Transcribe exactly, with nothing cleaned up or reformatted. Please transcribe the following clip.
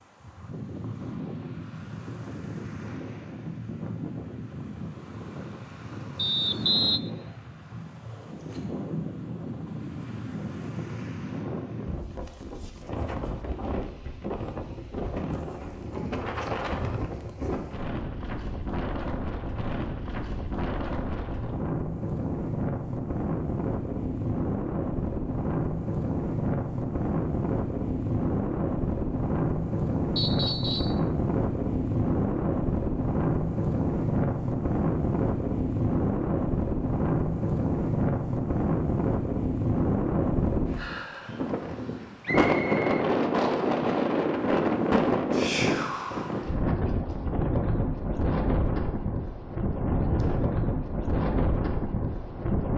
(no speech)